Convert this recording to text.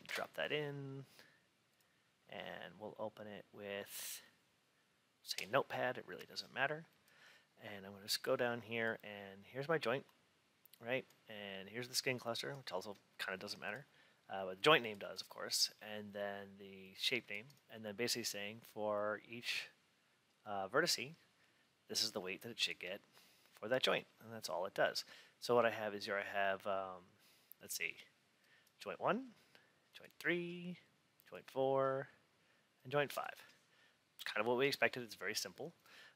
drop that in, and we'll open it with, say, Notepad. It really doesn't matter. And I'm going to just go down here, and here's my joint, right? And here's the skin cluster, which also kind of doesn't matter. But the joint name does, of course, and then the shape name, and then basically saying for each vertice, this is the weight that it should get for that joint, and that's all it does. So what I have is here I have, let's see, joint 1, joint 3, joint 4, and joint 5. It's kind of what we expected. It's very simple.